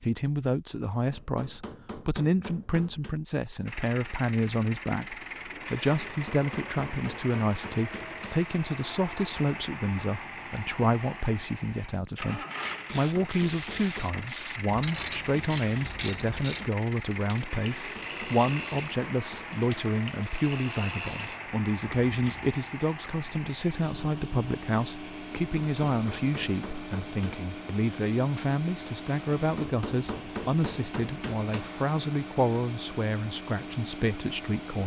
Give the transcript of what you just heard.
feed him with oats at the highest price, put an infant prince and princess in a pair of panniers on his back, adjust his delicate trappings to a nicety, take him to the softest slopes at Windsor, and try what pace you can get out of him. My walking is of two kinds. One, straight on end to a definite goal at a round pace. One, objectless, loitering and purely vagabond. On these occasions it is the dog's custom to sit outside the public house, keeping his eye on a few sheep and thinking. They leave their young families to stagger about the gutters, unassisted, while they frowsily quarrel and swear and scratch and spit at street corners.